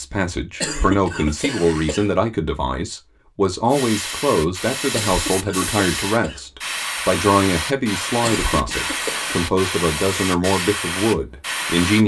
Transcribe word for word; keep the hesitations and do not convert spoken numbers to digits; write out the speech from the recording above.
passage, for no conceivable reason that I could devise, was always closed after the household had retired to rest, by drawing a heavy slide across it, composed of a dozen or more bits of wood, ingenious